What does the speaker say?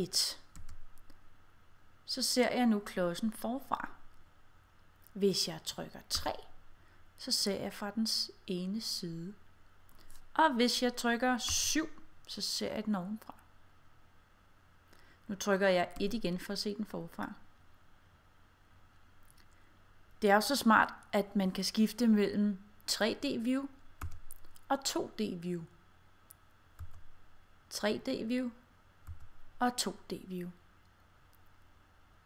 1. Så ser jeg nu klodsen forfra. Hvis jeg trykker 3, så ser jeg fra den ene side. Og hvis jeg trykker 7, så ser jeg den ovenfra. Nu trykker jeg 1 igen for at se den forfra. Det er også så smart, at man kan skifte mellem 3D-view og 2D-view. 3D-view og 2D-view.